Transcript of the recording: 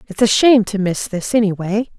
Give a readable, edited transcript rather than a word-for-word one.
It's a shame to miss this anyway.